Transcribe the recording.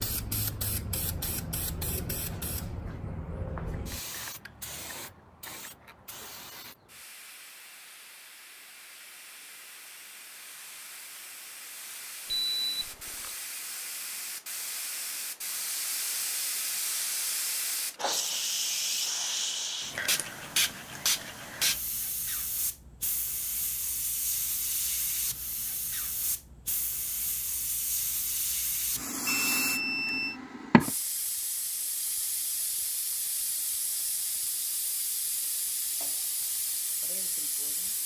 Frente,